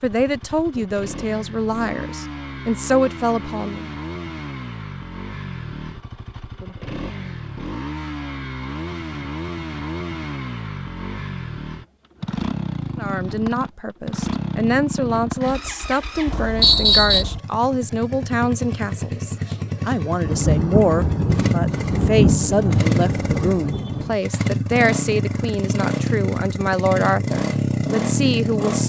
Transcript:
For they that told you those tales were liars, and so it fell upon me. Armed and not purposed. And then Sir Launcelot stuffed and furnished and garnished all his noble towns and castles. I wanted to say more, but Fay suddenly left the room. Place that dare say the queen is not true unto my Lord Arthur. Let's see who will